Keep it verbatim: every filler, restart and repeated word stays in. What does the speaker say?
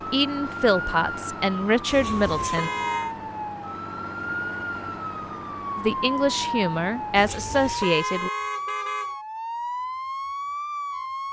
Eden Phillpotts, and Richard Middleton. The English humor as associated with